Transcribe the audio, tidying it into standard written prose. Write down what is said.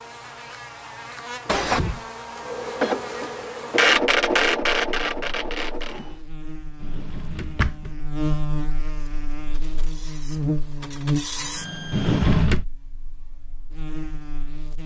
(no speech)